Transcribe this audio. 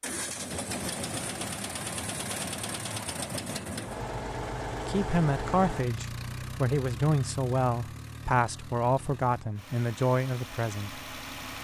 Keep him at Carthage, where he was doing so well. Past were all forgotten in the joy of the present.